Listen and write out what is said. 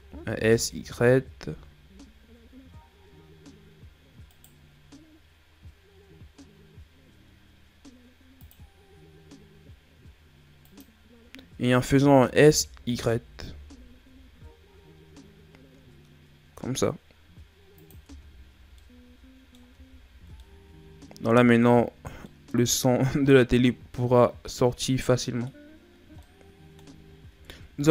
S, Y. Et en faisant un S, Y. Comme ça. Donc là maintenant, le son de la télé pourra sortir facilement.